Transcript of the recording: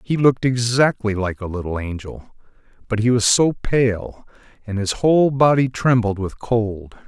He looked exactly like a little angel, but he was so pale, and his whole body trembled with cold.